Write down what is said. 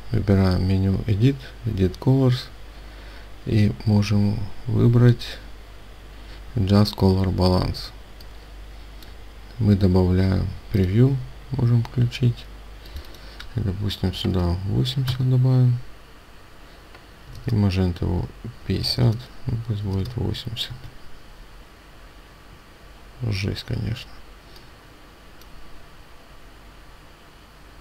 Выбираем меню Edit Colors и можем выбрать Adjust Color Balance. Мы добавляем превью, можем включить. И, допустим, сюда 80 добавим. И magenta его 50, ну, пусть будет 80. Жесть, конечно.